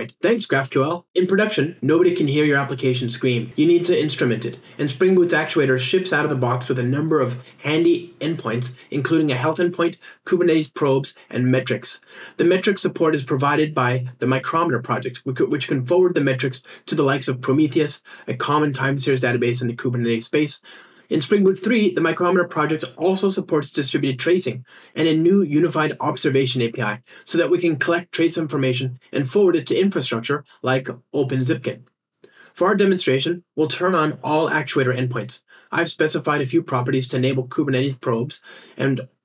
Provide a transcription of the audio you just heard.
Thanks, GraphQL. In production, nobody can hear your application scream. You need to instrument it, and Spring Boot's actuator ships out of the box with a number of handy endpoints, including a health endpoint, Kubernetes probes, and metrics. The metrics support is provided by the Micrometer project, which can forward the metrics to the likes of Prometheus, a common time series database in the Kubernetes space. In Spring Boot 3, the Micrometer project also supports distributed tracing and a new unified observation API so that we can collect trace information and forward it to infrastructure like OpenZipkin. For our demonstration, we'll turn on all actuator endpoints. I've specified a few properties to enable Kubernetes probes and